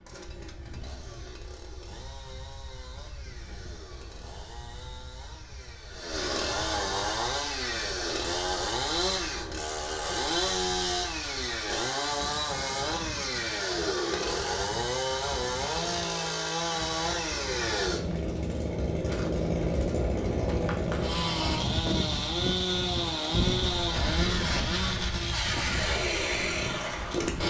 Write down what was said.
(no speech)